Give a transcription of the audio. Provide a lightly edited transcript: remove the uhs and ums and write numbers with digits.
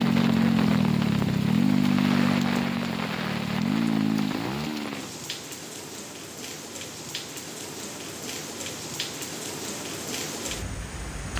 (no speech)